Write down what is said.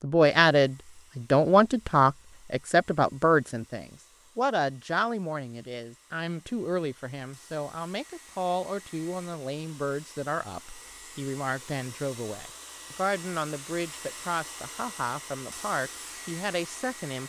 The boy added, "I don't want to talk except about birds and things." What a jolly morning it is. I'm too early for him, so I'll make a call or two on the lame birds that are up, he remarked and drove away. The garden on the bridge that crossed the Ha-Ha from the park, he had a second impulse.